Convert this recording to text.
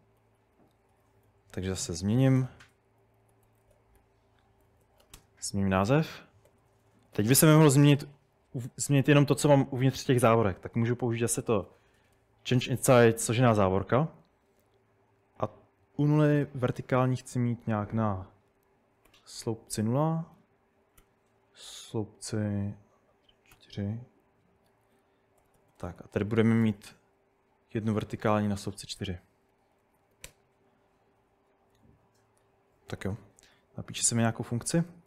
Takže zase změním název. Teď by se mi mohlo změnit jenom to, co mám uvnitř těch závorek. Tak můžu použít zase to change inside složená závorka. A u nuly vertikální chci mít nějak na sloupci 0, sloupci 4. Tak a tady budeme mít jednu vertikální na sloupci 4. Tak jo, napíše se mi nějakou funkci.